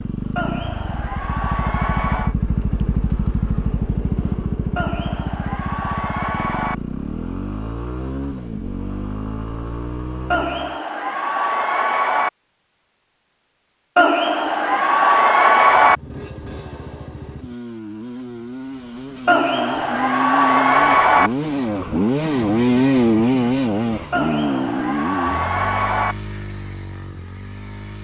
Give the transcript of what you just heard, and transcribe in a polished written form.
(no speech)